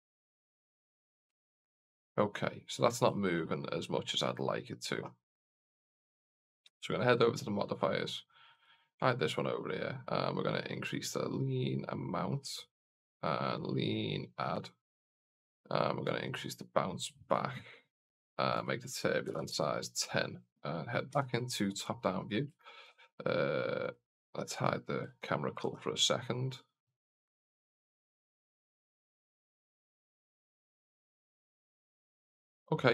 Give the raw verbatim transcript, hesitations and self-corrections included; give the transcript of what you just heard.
Okay, so that's not moving as much as I'd like it to. So we're going to head over to the modifiers. Hide this one over here. Um, we're going to increase the lean amount and lean add. Um, we're going to increase the bounce back. Uh, make the turbulent size ten. And head back into top-down view. Uh, let's hide the camera club for a second. Okay,